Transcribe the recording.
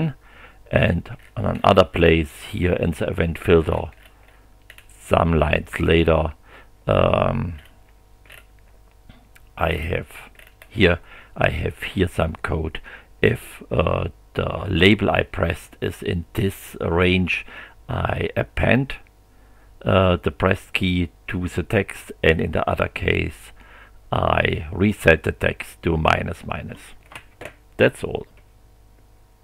and on another place here in the event filter some lines later I have here some code. If the label I pressed is in this range, I append the pressed key to the text, and in the other case I reset the text to --. That's all.